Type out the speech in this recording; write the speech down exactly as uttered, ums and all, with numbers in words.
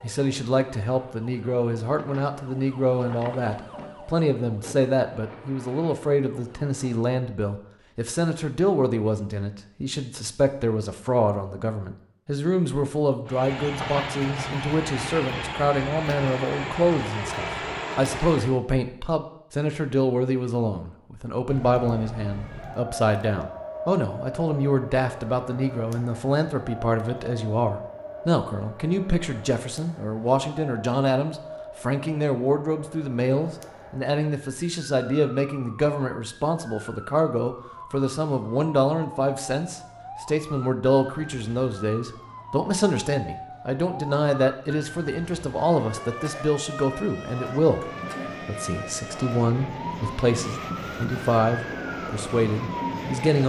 He said he should like to help the Negro. His heart went out to the Negro and all that. Plenty of them say that, but he was a little afraid of the Tennessee Land Bill. If Senator Dilworthy wasn't in it, he should suspect there was a fraud on the government. His rooms were full of dry goods boxes, into which his servant was crowding all manner of old clothes and stuff. I suppose he will paint pub. Senator Dilworthy was alone, with an open Bible in his hand, upside down. Oh no, I told him you were daft about the Negro and the philanthropy part of it, as you are. Now, Colonel, can you picture Jefferson, or Washington, or John Adams, franking their wardrobes through the mails, and adding the facetious idea of making the government responsible for the cargo for the sum of one dollar and five cents? Statesmen were dull creatures in those days. Don't misunderstand me. I don't deny that it is for the interest of all of us that this bill should go through, and it will. Let's see, sixty-one, with places, twenty-five, persuaded. He's getting